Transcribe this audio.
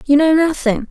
You know nothing.